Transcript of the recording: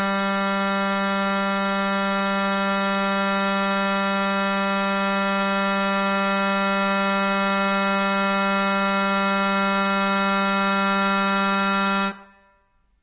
(no speech)